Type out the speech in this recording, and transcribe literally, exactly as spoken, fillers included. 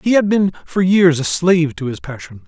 He had been for years a slave to his passion,